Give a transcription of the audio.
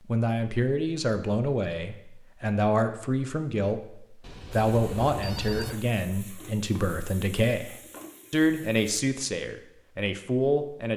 When thy impurities are blown away, and thou art free from guilt, thou wilt not enter again into birth and decay. And a soothsayer, and a fool, and a